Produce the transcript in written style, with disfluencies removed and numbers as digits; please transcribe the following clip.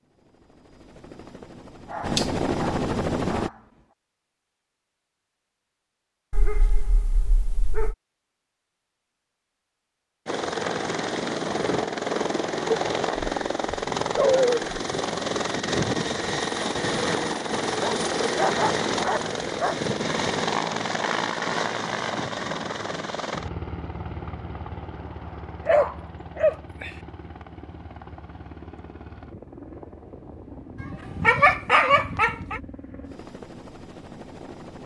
(no speech)